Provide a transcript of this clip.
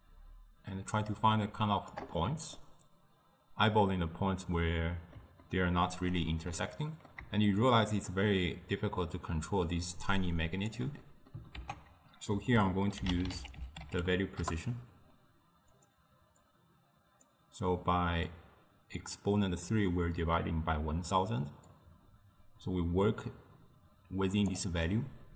and try to find the cutoff points, eyeballing the points where they are not really intersecting. And you realize it's very difficult to control this tiny magnitude. So here I'm going to use the value precision. So by exponent 3, we're dividing by 1000. So we work within this value.